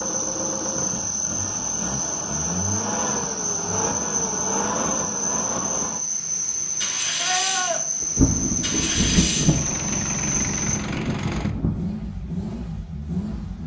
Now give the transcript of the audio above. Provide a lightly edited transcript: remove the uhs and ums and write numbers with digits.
(no speech)